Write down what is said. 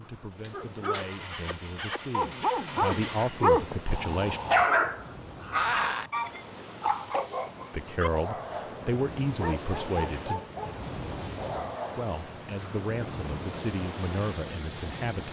to prevent the delay and danger of the sea by the offer of capitulation. The Herald, they were easily persuaded to, well, as the ransom of the city of Minerva and its inhabitants.